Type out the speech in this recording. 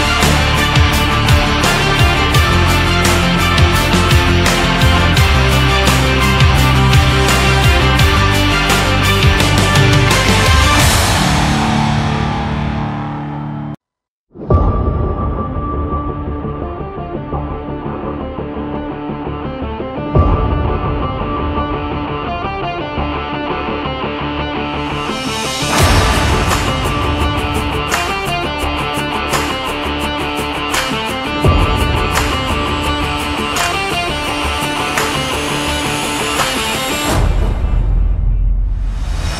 (no speech)